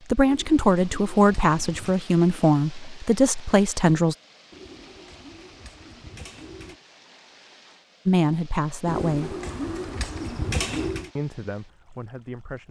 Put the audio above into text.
The branch contorted to afford passage for a human form. The displaced tendrils. Man had passed that way. Into them, one had the impression